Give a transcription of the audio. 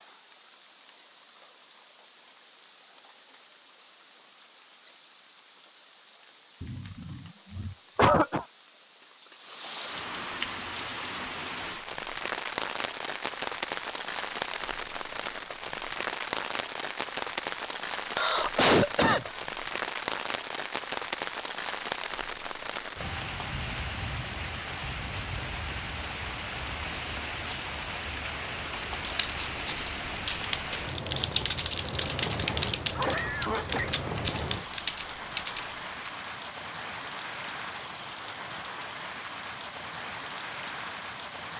(no speech)